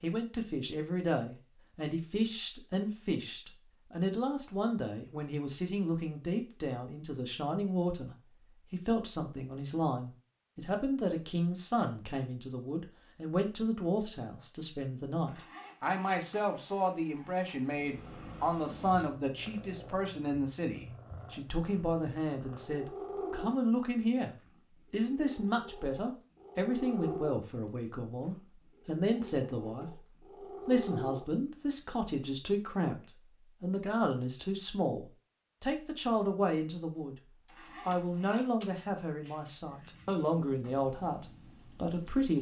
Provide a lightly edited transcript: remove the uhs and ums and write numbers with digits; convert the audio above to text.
He went to fish every day, and he fished and fished, and at last one day, when he was sitting looking deep down into the shining water, he felt something on his line. It happened that a king's son came into the wood, and went to the dwarf's house to spend the night. I myself saw the impression made on the son of the chiefest person in the city. She took him by the hand and said, "Come and look in here. Isn't this much better?" Everything went well for a week or more, and then said the wife, "Listen, husband, this cottage is too cramped, and the garden is too small. Take the child away into the wood. I will no longer have her in my sight, no longer in the old hut, but a pretty